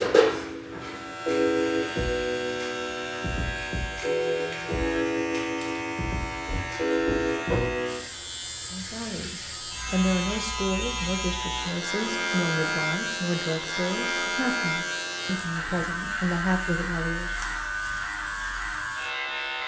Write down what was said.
And there are no schools, no district nurses, no midwives, no drugstores, nothing. Isn't the president, and the half-witted warriors.